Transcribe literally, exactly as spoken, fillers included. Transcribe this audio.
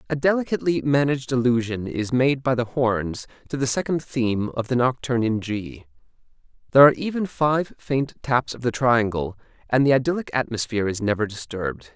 A delicately managed allusion is made by the horns to the second theme of the nocturne in G. There are even five faint taps of the triangle, and the idyllic atmosphere is never disturbed.